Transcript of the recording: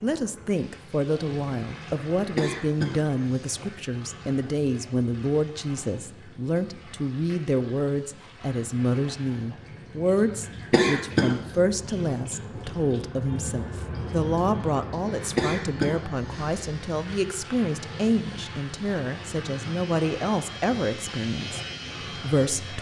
Let us think for a little while of what was being done with the scriptures in the days when the Lord Jesus learnt to read their words at his mother's knee, words which from first to last told of himself. The law brought all its fright to bear upon Christ until he experienced anguish and terror such as nobody else ever experienced. Verse